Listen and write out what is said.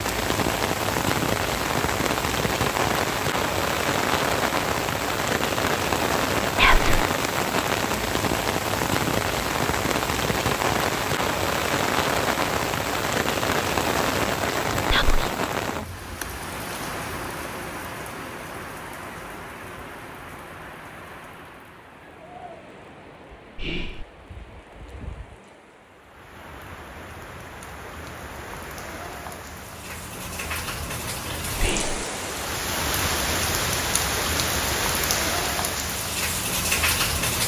(no speech)